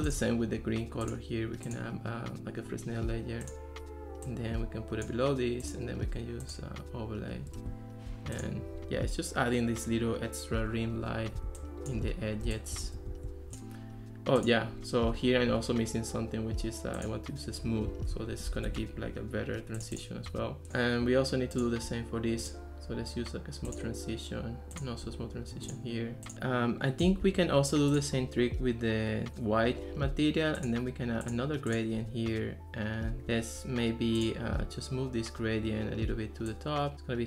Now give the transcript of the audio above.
The same with the green color here. We can have like a Fresnel layer, and then we can put it below this, and then we can use overlay. And yeah, it's just adding this little extra rim light in the edges. Oh yeah, so here I'm also missing something, which is I want to use a smooth, so this is gonna give like a better transition as well. And we also need to do the same for this, so let's use like a smooth transition, and also a smooth transition here. I think we can also do the same trick with the white material, and then we can add another gradient here, and let's maybe just move this gradient a little bit to the top. It's gonna be